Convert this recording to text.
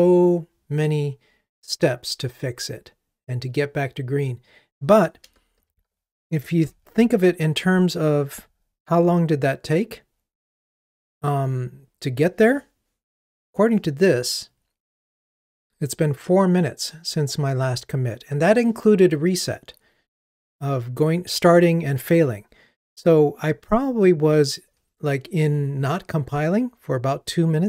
so many steps to fix it and to get back to green. But if you think of it in terms of how long did that take to get there, according to this, it's been 4 minutes since my last commit, and that included a reset of starting and failing. So I probably was like in not compiling for about 2 minutes.